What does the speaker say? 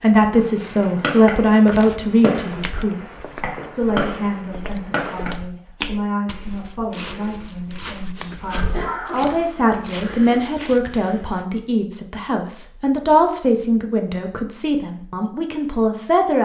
And that this is so, let what I am about to read to you prove. So light a candle and upon me, for my eyes cannot follow the writing in this ancient fire. All day Saturday the men had worked out upon the eaves of the house, and the dolls facing the window could see them. "We can pull a feather